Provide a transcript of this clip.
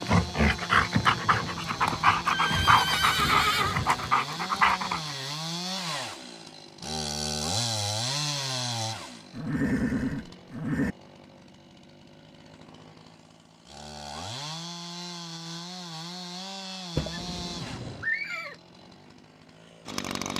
(no speech)